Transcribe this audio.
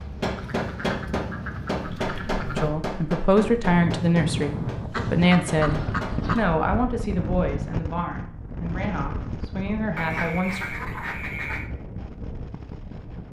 Joel and proposed retiring to the nursery, but Nan said, "No, I want to see the boys and the barn," and ran off, swinging her hat by one string.